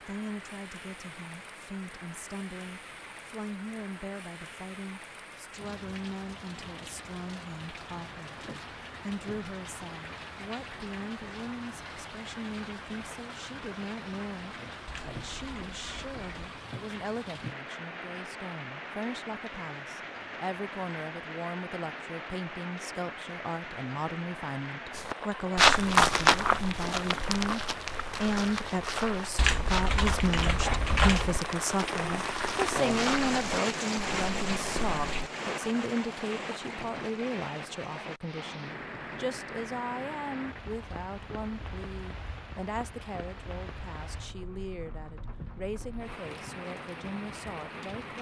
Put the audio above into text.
Diana tried to get to him, faint and stumbling, flung here and there by the fighting, struggling men until a strong hand caught her and drew her aside. What beyond the woman's expression made her think so, she did not know, but she was sure of it. It was an elegant mansion of grey stone, furnished like a palace, every corner of it warm with the luxury of painting, sculpture, art, and modern refinement. Recollection was vivid and bodily pain, and, at first, thought was merged in physical suffering. The singing and a broken, grunting sob that seemed to indicate that she partly realized her awful condition. Just as I am, without one plea. And as the carriage rolled past, she leered at it, raising her face so that Virginia saw it very close.